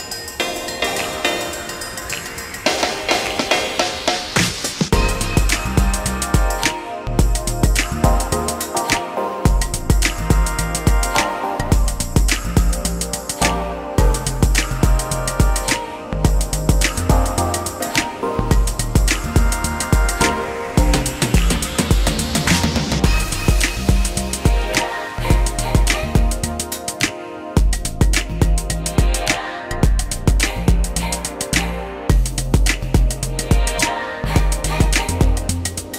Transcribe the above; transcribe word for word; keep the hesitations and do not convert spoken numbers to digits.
(no speech)